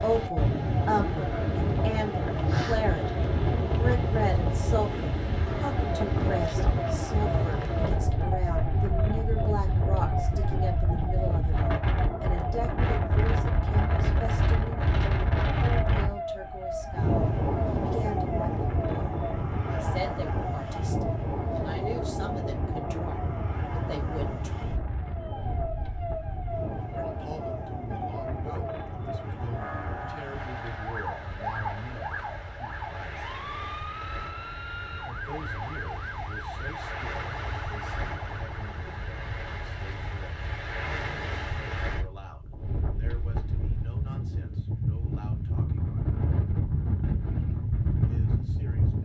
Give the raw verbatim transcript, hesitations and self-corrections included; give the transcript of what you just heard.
Opal, umber, and amber and claret, brick red and sulphur, cockatoo crest, sulphur against brown, with a nigger black rock sticking up in the middle of it all, and a decorative voice of camels festooning from the cool pale turquoise sky. He began to wipe it away. "I said they were artistic, and I knew some of them could draw, but they wouldn't draw." Colonel Talbot pulled a long boat that was clearing a terribly big world in a narrow meadow at the feet of the ice age. What goes near it goes so still that they seem to have been in there and stay forever. No cars were allowed. There was to be no nonsense, no loud talking. It is a serious